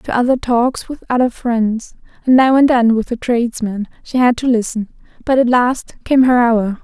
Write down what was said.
to other talks with other friends, and now and then with the tradesmen she had to listen. But at last came her hour.